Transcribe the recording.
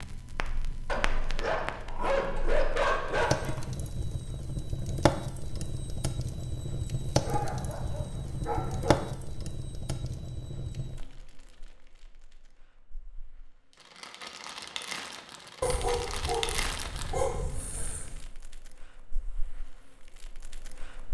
(no speech)